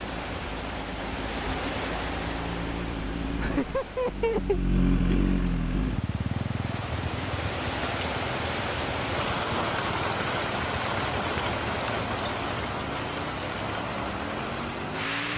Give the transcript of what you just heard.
(no speech)